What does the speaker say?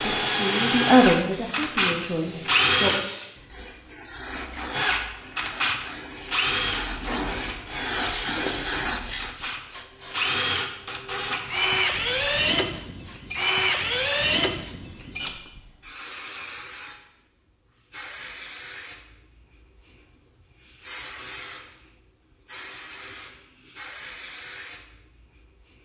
the other with a happier choice.